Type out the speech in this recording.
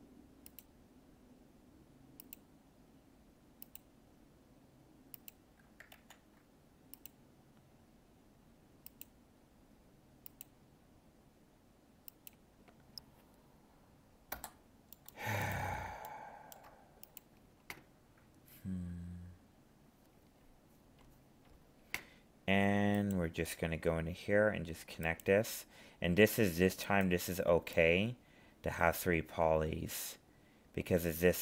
And we're just going to go into here and just connect this. And this is okay to have 3 polys, because it's this